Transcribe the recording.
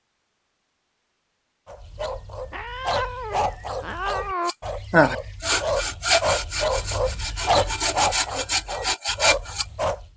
Ah.